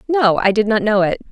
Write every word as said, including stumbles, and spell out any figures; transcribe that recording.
No, I did not know it.